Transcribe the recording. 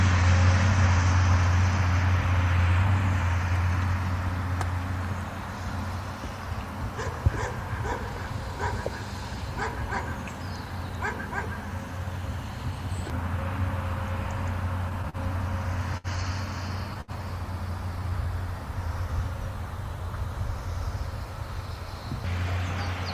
(no speech)